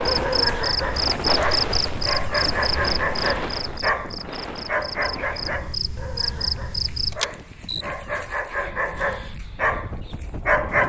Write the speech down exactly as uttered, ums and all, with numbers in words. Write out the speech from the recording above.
(no speech)